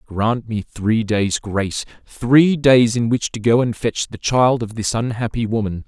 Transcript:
Grant me 3 days' grace, 3 days in which to go and fetch the child of this unhappy woman.